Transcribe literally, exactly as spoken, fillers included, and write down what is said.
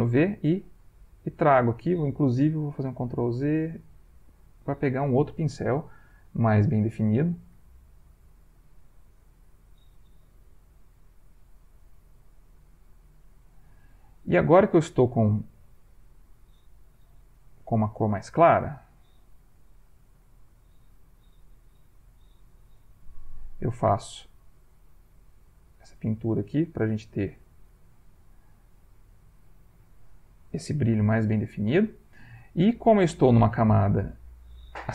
V e, e trago aqui, vou, inclusive vou fazer um control Z para pegar um outro pincel mais bem definido. E agora que eu estou com, com uma cor mais clara, eu faço essa pintura aqui para a gente ter esse brilho mais bem definido. E como eu estou numa camada